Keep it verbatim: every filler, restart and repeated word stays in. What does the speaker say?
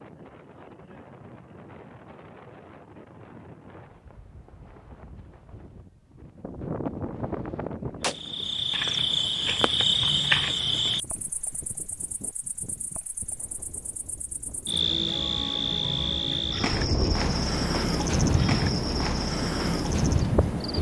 (no speech)